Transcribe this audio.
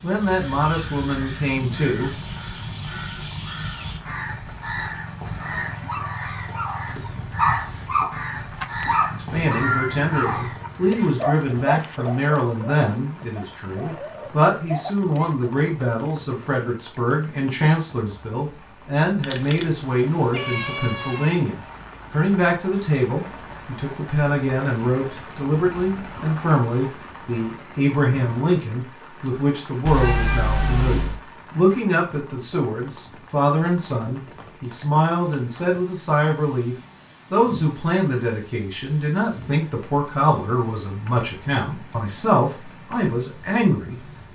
When that modest woman came to, fanning her tenderly. Flea was driven back from Maryland then, it is true, but he soon won the great battles of Fredericksburg and Chancellorsville, and had made his way north into Pennsylvania. Turning back to the table, he took the pen again and wrote, deliberately and firmly, the Abraham Lincoln with which the world is now familiar. Looking up at the Sewards, father and son, he smiled and said with a sigh of relief, "Those who planned the dedication did not think the poor cobbler was of much account. Myself, I was angry.